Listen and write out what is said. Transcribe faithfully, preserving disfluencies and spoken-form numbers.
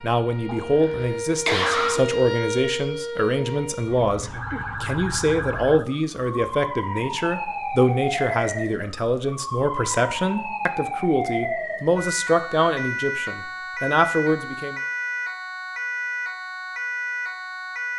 Now when you behold in existence such organizations, arrangements, and laws, can you say that all these are the effect of nature, though nature has neither intelligence nor perception? Act of cruelty, Moses struck down an Egyptian, and afterwards became